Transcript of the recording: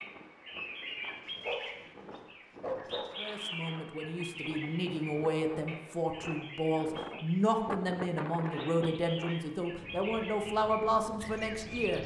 First moment when he used to be nigging away at them 4-tree balls, knocking them in among the rhododendrons as though there weren't no flower blossoms for next year.